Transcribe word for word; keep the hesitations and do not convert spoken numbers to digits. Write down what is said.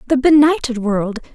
The benighted world